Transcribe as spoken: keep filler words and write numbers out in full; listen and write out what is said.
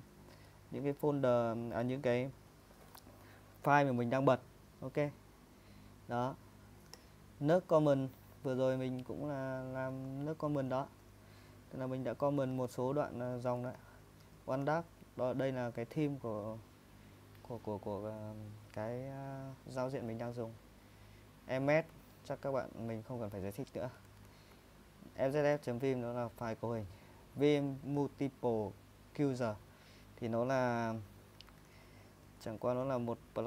những cái folder à, những cái file mà mình đang bật. Ok, đó, nước comment vừa rồi mình cũng là làm nước comment đó, tức là mình đã comment một số đoạn dòng đấy. One Dark đó, đây là cái theme của của của của cái uh, giao diện mình đang dùng. em ét chắc các bạn mình không cần phải giải thích nữa. ép dét ép.vim nó là file cấu hình. Vim Multiple User thì nó là chẳng qua nó là một